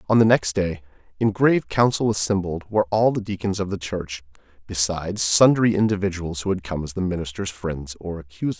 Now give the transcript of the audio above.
On the next day, in grave council assembled were all the deacons of the church, besides sundry individuals who had come as the minister's friends or accusers.